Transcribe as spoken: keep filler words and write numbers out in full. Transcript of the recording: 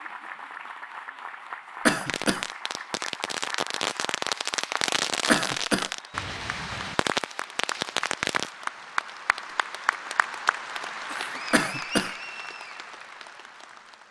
(no speech)